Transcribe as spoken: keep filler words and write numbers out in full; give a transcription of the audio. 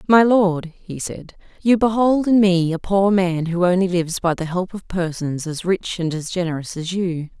"My lord," he said, "you behold in me a poor man who only lives by the help of persons as rich and as generous as you.